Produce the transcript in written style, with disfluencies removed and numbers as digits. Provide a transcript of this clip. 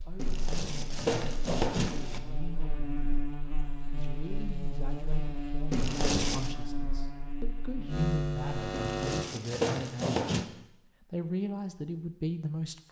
Arguably, being overweight raises that kind of form of self-consciousness. Because you look bad, they forget and they realize that it would be the most